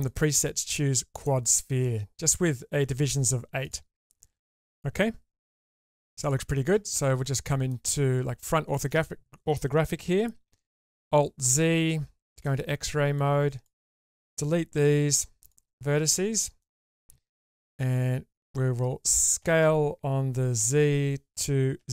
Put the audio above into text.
the presets, choose quad sphere, just with a divisions of 8. Okay, so that looks pretty good. So we'll just come into like front orthographic here, Alt-Z to go into X-ray mode, delete these vertices, and we will scale on the Z to